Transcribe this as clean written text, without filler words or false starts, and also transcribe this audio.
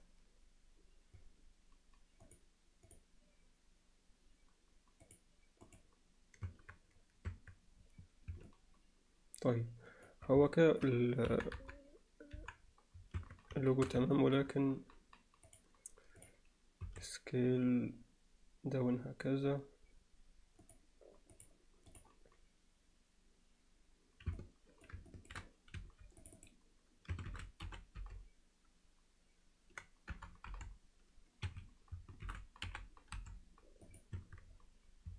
طيب هو كده اللوجو تمام، ولكن سكيل داون هكذا.